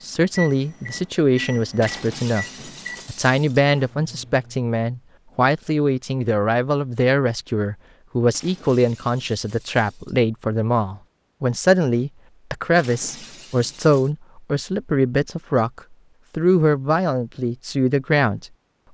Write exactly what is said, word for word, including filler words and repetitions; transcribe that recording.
Certainly, the situation was desperate enough. A tiny band of unsuspecting men, quietly awaiting the arrival of their rescuer, who was equally unconscious of the trap laid for them all. When suddenly, a crevice, or stone, or slippery bit of rock threw her violently to the ground.